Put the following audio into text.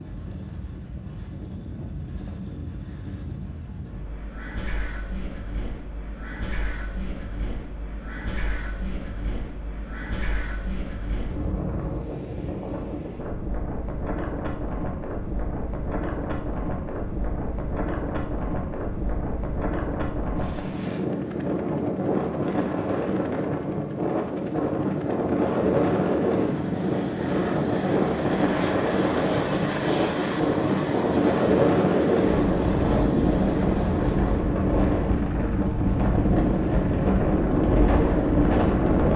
(no speech)